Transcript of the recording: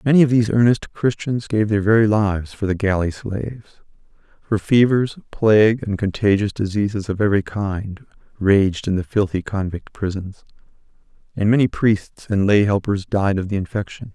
Many of these earnest Christians gave their very lives for the galley slaves. For fevers, plague, and contagious diseases of every kind raged in the filthy convict prisons, and many priests and lay helpers died of the infection.